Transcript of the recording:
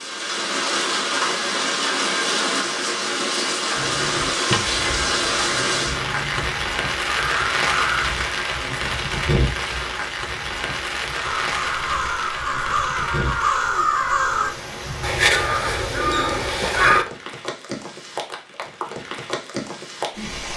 (no speech)